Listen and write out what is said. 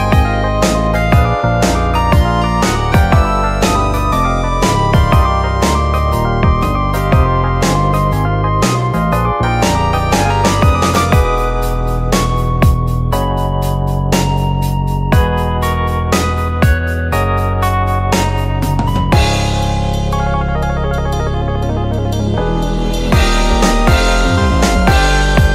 (no speech)